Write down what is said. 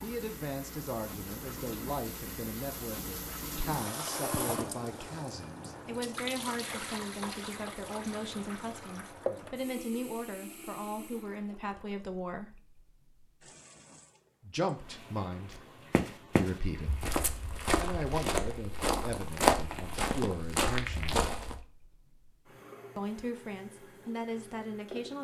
He had advanced his argument as though life had been a network of paths separated by chasms. It was very hard for some of them to give up their old notions and customs, but it meant a new order for all who were in the pathway of the war. Jumped, mind, he repeated. And I wondered if evidence of obscure intentions. Going through France, and that is that an occasional